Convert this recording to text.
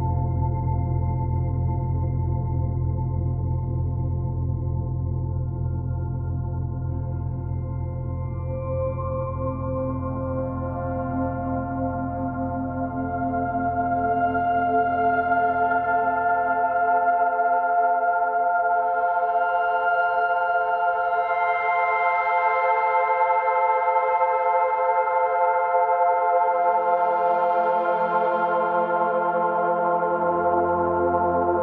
(no speech)